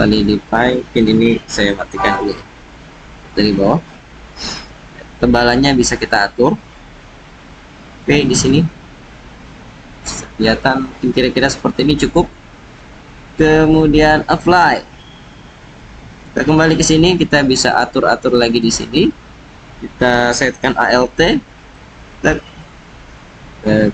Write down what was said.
tali lipai. Pin ini saya matikan dulu dari bawah. Tebalannya bisa kita atur. Oke, di sini kelihatan kira-kira seperti ini cukup. Kemudian apply. Kita kembali ke sini, kita bisa atur-atur lagi di sini. Kita setkan ALT.